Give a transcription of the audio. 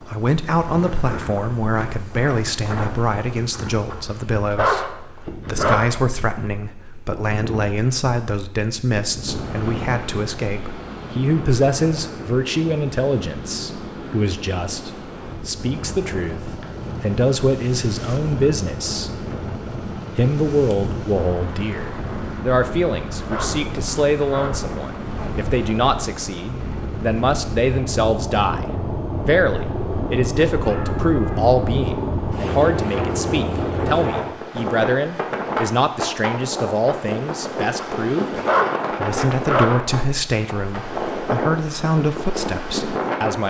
I went out on the platform where I could barely stand upright against the jolts of the billows. The skies were threatening, but land lay inside those dense mists, and we had to escape. He who possesses virtue and intelligence, who is just, speaks the truth, and does what is his own business, him the world will hold dear. There are feelings which seek to slay the lonesome one. If they do not succeed, then must they themselves die. Verily, it is difficult to prove all being, and hard to make it speak. Tell me, ye brethren, is not the strangest of all things best proved? I listened at the door to his stateroom. I heard the sound of footsteps. As my